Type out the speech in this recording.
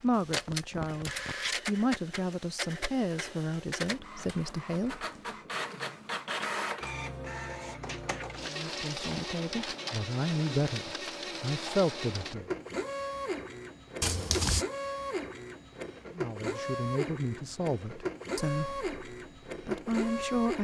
"Margaret, my child, you might have gathered us some pears for our dessert," said Mr. Hale. On the table. But I knew better. I felt that it did. Knowledge should enable me to solve it. So, but I am sure